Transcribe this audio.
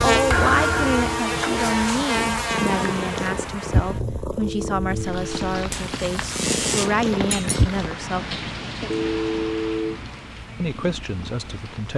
why couldn't it have cheated on me? Raggedy Ann asked herself when she saw Marcella's sorrowful face, for Raggedy Ann was never sulky. Any questions as to the content